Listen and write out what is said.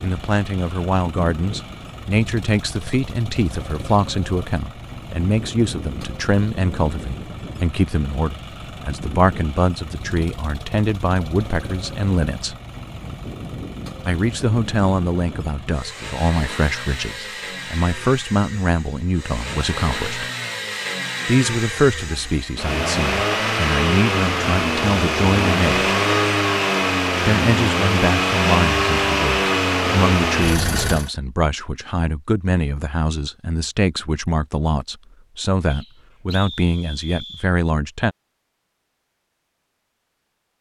In the planting of her wild gardens, nature takes the feet and teeth of her flocks into account and makes use of them to trim and cultivate and keep them in order, as the bark and buds of the tree are tended by woodpeckers and linnets. I reached the hotel on the lake about dusk with all my fresh riches, and my first mountain ramble in Utah was accomplished. These were the first of the species I had seen, and I need not try to tell the joy they made. Their edges run back for miles into the woods, among the trees and stumps and brush which hide a good many of the houses and the stakes which mark the lots, so that, without being as yet very large tents,